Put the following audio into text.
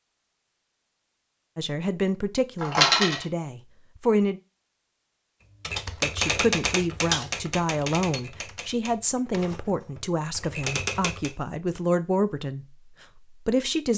Pleasure had been particularly free today, for in addition that she couldn't leave Ralph to die alone, she had something important to ask of him, occupied with Lord Warburton. But if she